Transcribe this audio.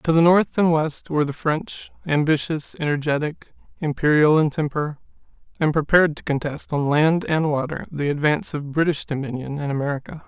To the north and west were the French, ambitious, energetic, imperial in temper, and prepared to contest on land and water the advance of British dominion in America.